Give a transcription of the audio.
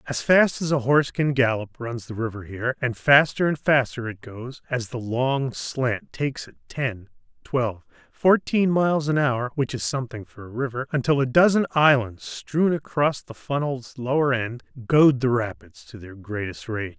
As fast as a horse can gallop runs the river here, and faster it goes as the long slant takes it 10, 12, 14 miles an hour, which is something for a river, until a dozen islands strewn across the funnel's lower end goad the rapids to their greatest rage.